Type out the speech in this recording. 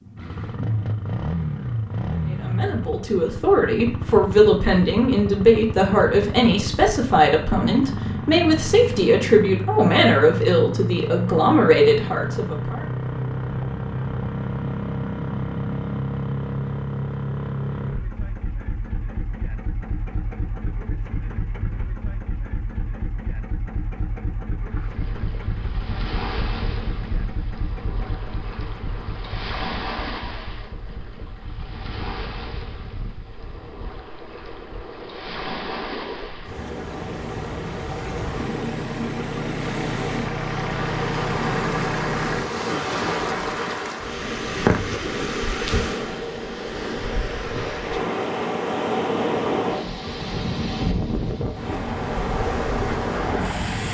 Amenable to authority, for vilipending in debate the heart of any specified opponent, may with safety attribute all manner of ill to the agglomerated hearts of a party.